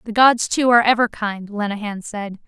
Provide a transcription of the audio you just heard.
The gods, too, are ever kind, Lenehan said.